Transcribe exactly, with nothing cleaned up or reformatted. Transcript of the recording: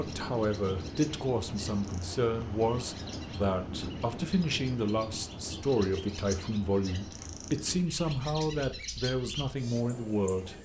What, however, did cause me some concern was that after finishing the last story of the Typhoon volume, it seemed somehow that there was nothing more in the world